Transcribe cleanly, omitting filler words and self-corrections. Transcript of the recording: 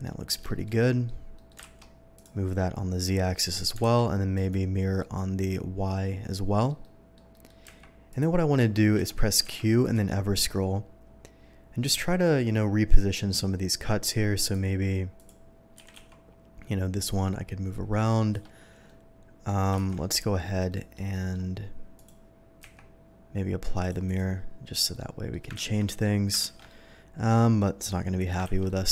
That looks pretty good. Move that on the Z-axis as well, and then maybe mirror on the Y as well. And then what I want to do is press Q and then ever scroll, and just try to, you know, reposition some of these cuts here. So maybe, you know, this one I could move around. Let's go ahead and maybe apply the mirror just so that way we can change things. But it's not going to be happy with us.